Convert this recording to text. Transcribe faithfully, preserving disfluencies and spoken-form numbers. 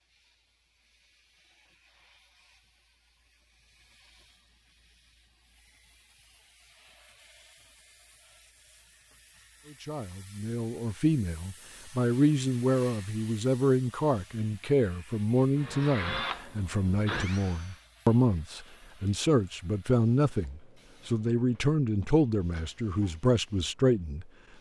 No child, male or female, by reason whereof he was ever in cark and care from morning to night, and from night to morn, for months, and searched, but found nothing. So they returned and told their master, whose breast was straitened,